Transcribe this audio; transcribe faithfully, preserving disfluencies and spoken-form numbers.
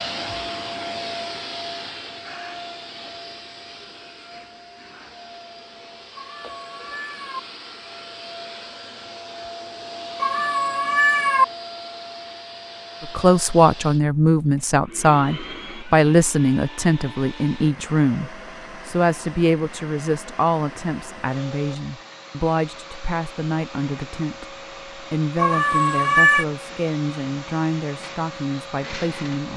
A close watch on their movements outside by listening attentively in each room, so as to be able to resist all attempts at invasion. Obliged to pass the night under the tent, enveloped in their buffalo skins and drying their stockings by placing them